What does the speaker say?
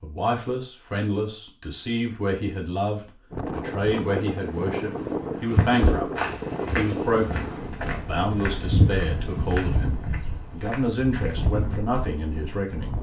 wifeless, friendless, deceived where he had loved, betrayed where he had worshipped, he was bankrupt, he was broken. A boundless despair took hold of him. The governor's interest went for nothing in his reckoning.